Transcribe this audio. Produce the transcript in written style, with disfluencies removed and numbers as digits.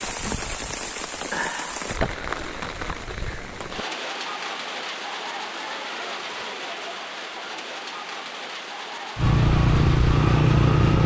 (no speech)